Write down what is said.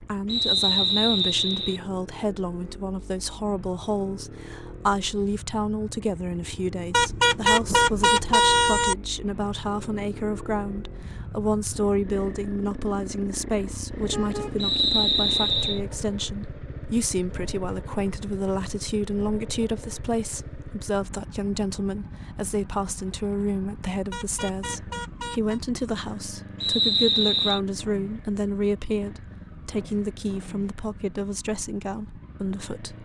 And as I have no ambition to be hurled headlong into one of those horrible holes, I shall leave town altogether in a few days. The house was a detached cottage in about half an acre of ground, a one-story building monopolizing the space which might have been occupied by factory extension. "You seem pretty well acquainted with the latitude and longitude of this place," observed that young gentleman as they passed into a room at the head of the stairs. He went into the house, took a good look round his room, and then reappeared, taking the key from the pocket of his dressing gown, underfoot.